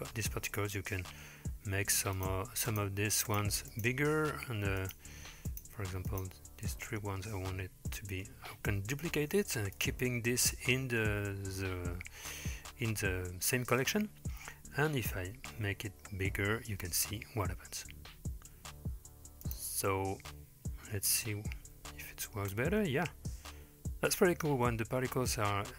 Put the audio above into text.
these particles, you can make some of these ones bigger, and for example these 3 ones I want it to be, I can duplicate it, keeping this in the same collection, and if I make it bigger you can see what happens. So let's see if it works better. Yeah, that's pretty cool when the particles are